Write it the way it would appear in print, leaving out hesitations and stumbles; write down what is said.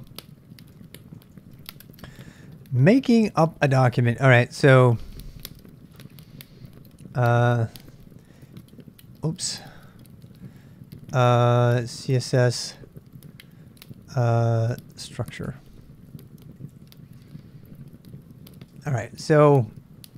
Making up a document. All right, so oops. CSS structure. All right, so